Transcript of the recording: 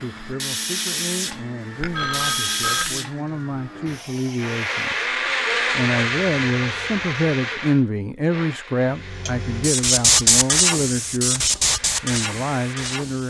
To scribble secretly and dream of authorship was one of my chief alleviations, and I read with a sympathetic envy every scrap I could get about the world of literature and the lives of literary